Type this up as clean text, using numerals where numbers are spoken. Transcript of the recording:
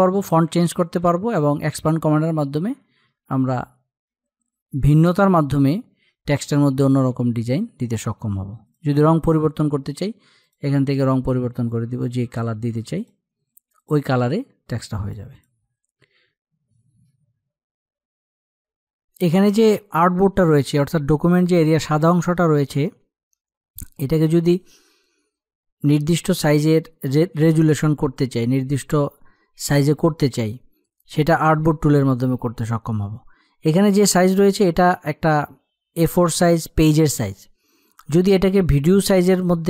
পারবো, font change করতে পারবো এবং এক্সপ্যান্ড কমান্ডের মাধ্যমে আমরা ভিন্নতার মাধ্যমে টেক্সটের মধ্যে অন্যরকম ডিজাইন দিতে সক্ষম হব। যদি রং পরিবর্তন করতে চাই এখান থেকে রং পরিবর্তন করে দিব, যে কালার দিতে চাই ওই কালারে টেক্সটটা হয়ে যাবে। এখানে যে আর্টবোর্ডটা রয়েছে অর্থাৎ ডকুমেন্ট যে এরিয়া সাদা অংশটা রয়েছে এটাকে যদি নির্দিষ্ট সাইজের রেজুলেশন করতে চাই, নির্দিষ্ট সাইজে করতে চাই, সেটা আর্টবোর্ড টুলের মাধ্যমে করতে সক্ষম হব। এখানে যে সাইজ রয়েছে এটা একটা A4 সাইজ পেজের সাইজ। যদি এটাকে ভিডিও সাইজের মধ্যে